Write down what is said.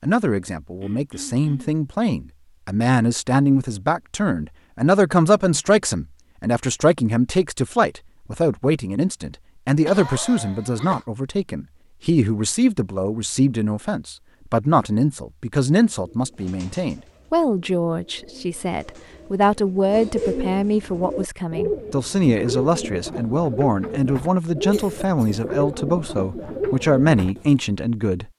Another example will make the same thing plain. A man is standing with his back turned. Another comes up and strikes him, and after striking him takes to flight, without waiting an instant, and the other pursues him but does not overtake him. He who received the blow received an offence, but not an insult, because an insult must be maintained. "Well, George," she said, without a word to prepare me for what was coming. "Dulcinea is illustrious and well born, and of one of the gentle families of El Toboso, which are many, ancient and good.